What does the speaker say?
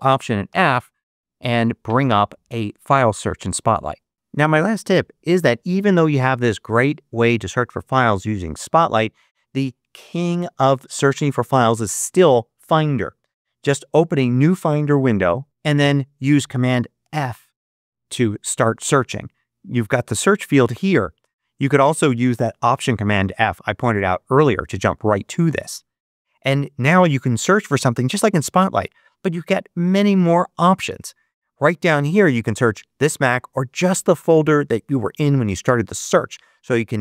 Option and F and bring up a file search in Spotlight. Now my last tip is that even though you have this great way to search for files using Spotlight, the king of searching for files is still Finder. Just open a new Finder window and then use Command F to start searching. You've got the search field here. You could also use that Option Command F I pointed out earlier to jump right to this. And now you can search for something just like in Spotlight, but you get many more options. Right down here, you can search this Mac or just the folder that you were in when you started the search. So you can